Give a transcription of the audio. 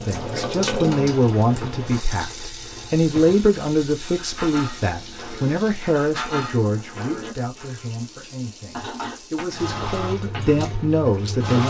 things just when they were wanted to be tapped, and he labored under the fixed belief that whenever Harris or George reached out their hand for anything, it was his cold, damp nose that they